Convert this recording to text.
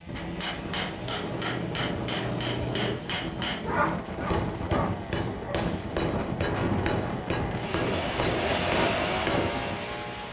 (no speech)